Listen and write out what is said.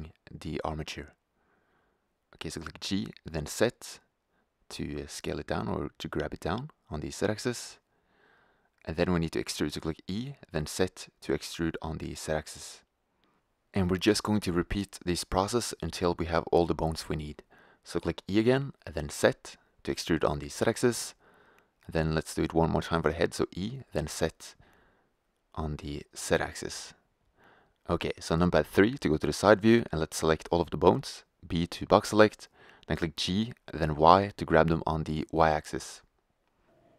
the armature. Okay, so click G, then set to scale it down or to grab it down on the Z-axis. And then we need to extrude, so click E, then set to extrude on the Z-axis. And we're just going to repeat this process until we have all the bones we need. So click E again, and then set to extrude on the Z-axis. Then let's do it one more time for the head, so E, then set on the Z-axis. Okay, so numpad 3 to go to the side view, and let's select all of the bones. B to box select, then click G, then Y to grab them on the Y-axis.